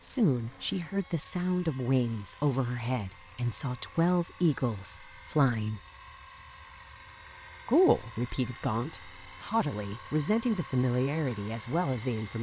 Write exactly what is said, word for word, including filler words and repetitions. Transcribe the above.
Soon she heard the sound of wings over her head and saw twelve eagles flying. "Cool," repeated Gaunt, haughtily, resenting the familiarity as well as the information.